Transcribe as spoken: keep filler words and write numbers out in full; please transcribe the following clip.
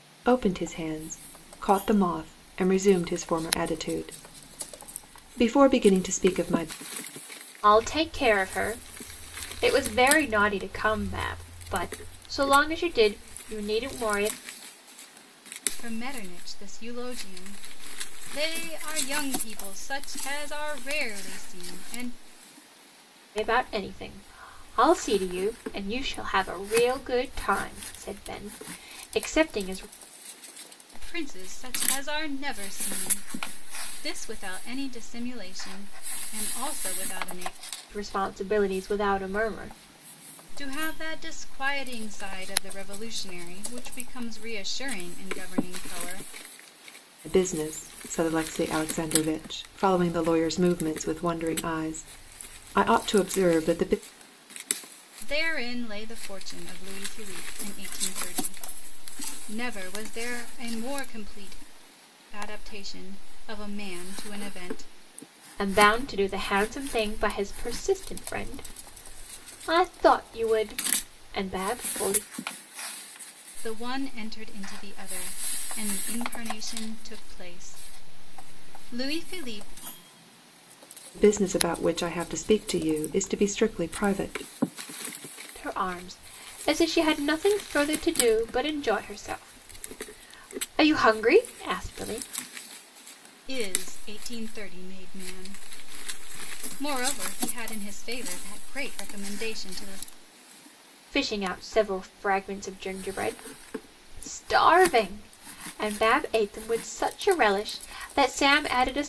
opened his hands, caught the moth, and resumed his former attitude. Before beginning to speak of my... "I'll take care of her. It was very naughty to come, Mab, but so long as you did, you needn't worry." From Metternich this eulogium. "They are young people such as are rarely seen, and..." "About anything. I'll see to you, and you shall have a real good time," said Ben, "excepting as..." "Princes such as are never seen." This without any dissimulation, and also without any responsibilities, without a murmur. "To have that disquieting side of the revolutionary, which becomes reassuring in governing power." "Business," said Alexey Alexandrovitch, following the lawyer's movements with wondering eyes. "I ought to observe that the..." Therein lay the fortune of Louis Philippe in eighteen thirty. Never was there a more complete adaptation of a man to an event. "And bound to do the handsome thing by his persistent friend. I thought you would." And Bab fully... The one entered into the other, and the incarnation took place. Louis Philippe... "The business about which I have to speak to you is to be strictly private." Her arms, as if she had nothing further to do but enjoy herself. "Are you hungry?" asked Billy. Is eighteen thirty made man. Moreover, he had in his favour that great recommendation to the... Fishing out several fragments of gingerbread. "Starving!" And Bab ate them with such a relish that Sam added a